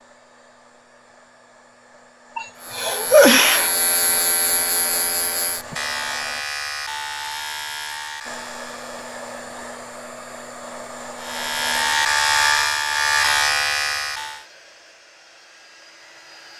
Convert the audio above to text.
(no speech)